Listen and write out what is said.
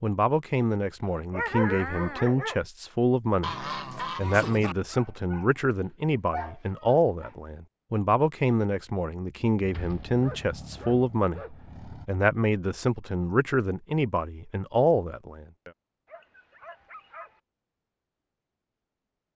When Babo came the next morning, the king gave him 10 chests full of money, and that made the simpleton richer than anybody in all that land. When Babo came the next morning, the king gave him 10 chests full of money, and that made the simpleton richer than anybody in all that land.